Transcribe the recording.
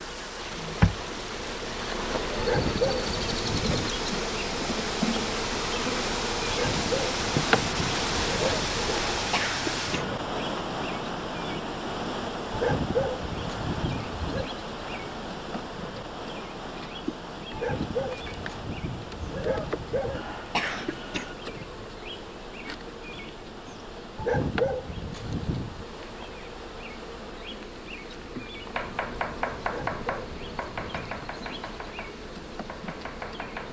(no speech)